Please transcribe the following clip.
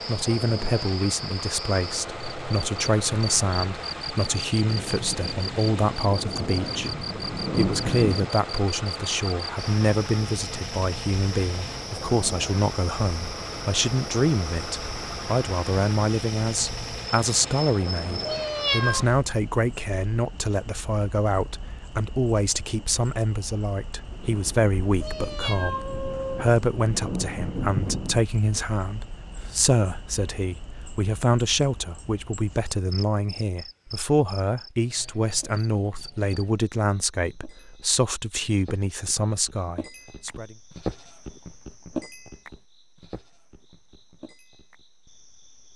Not even a pebble recently displaced, not a trace on the sand, not a human footstep on all that part of the beach. It was clear that that portion of the shore had never been visited by a human being. Of course I shall not go home. I shouldn't dream of it. I'd rather earn my living as a scullery maid. We must now take great care not to let the fire go out, and always to keep some embers alight. He was very weak but calm. Herbert went up to him and, taking his hand, "Sir," said he, "we have found a shelter which will be better than lying here." Before her, east, west and north, lay the wooded landscape, soft of hue beneath a summer sky, spreading...